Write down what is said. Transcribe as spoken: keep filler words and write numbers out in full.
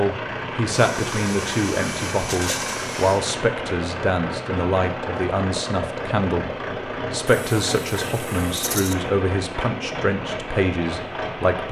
He sat between the two empty bottles, while spectres danced in the light of the unsnuffed candle. Spectres such as Hoffmann strews over his punch-drenched pages, like